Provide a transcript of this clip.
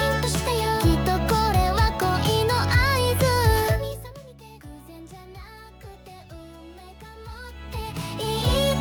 (no speech)